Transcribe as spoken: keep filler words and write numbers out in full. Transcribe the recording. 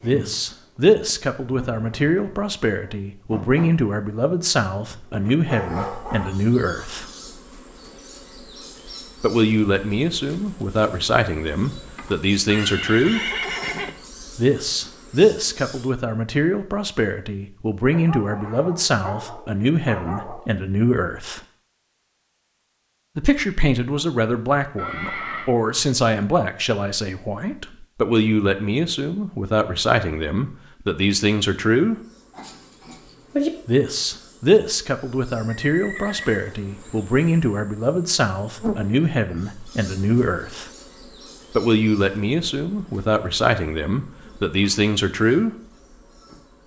This, this, coupled with our material prosperity, will bring into our beloved South a new heaven and a new earth. But will you let me assume, without reciting them, that these things are true? This, this, coupled with our material prosperity, will bring into our beloved South a new heaven and a new earth. The picture painted was a rather black one, or since I am black, shall I say white? But will you let me assume, without reciting them, that these things are true? This, this, coupled with our material prosperity, will bring into our beloved South a new heaven and a new earth. But will you let me assume, without reciting them, that these things are true?